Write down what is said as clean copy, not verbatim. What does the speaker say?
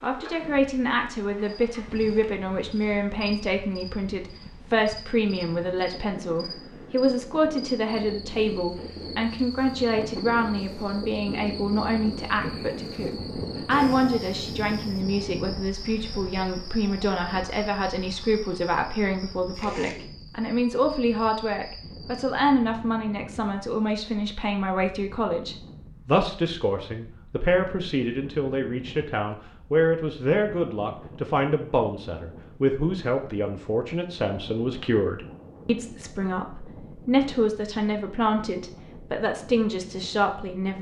After decorating the actor with a bit of blue ribbon on which Miriam painstakingly printed "First Premium" with a lead pencil, he was escorted to the head of the table and congratulated roundly upon being able not only to act but to cook. Anne wondered as she drank in the music whether this beautiful young prima donna had ever had any scruples about appearing before the public. And it means awfully hard work, but I'll earn enough money next summer to almost finish paying my way through college. Thus discoursing, the pair proceeded until they reached a town where it was their good luck to find a bone setter, with whose help the unfortunate Samson was cured. Weeds that spring up, nettles that I never planted, but that sting just as sharply never